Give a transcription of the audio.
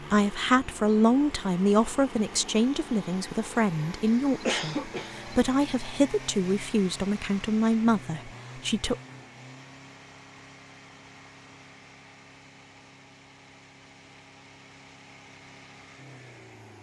I have had for a long time the offer of an exchange of livings with a friend in Yorkshire, but I have hitherto refused on account of my mother. She took